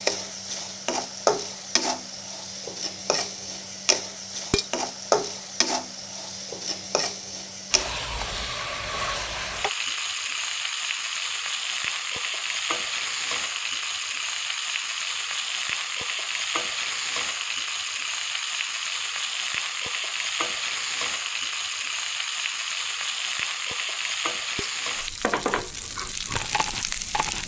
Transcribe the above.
(no speech)